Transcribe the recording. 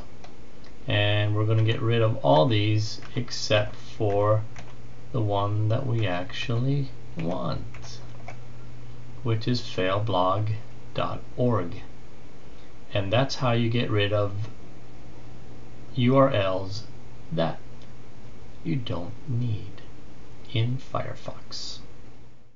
and we're going to get rid of all these except for the one that we actually want, which is failblog.org. And that's how you get rid of URLs that you don't need in Firefox.